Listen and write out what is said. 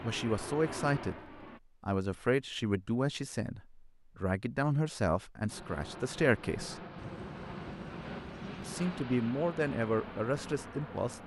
but she was so excited. I was afraid she would do as she said, drag it down herself and scratch the staircase. It seemed to be more than ever a restless impulse